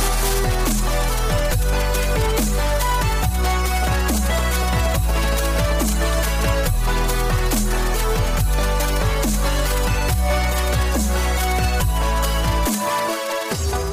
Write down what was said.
(no speech)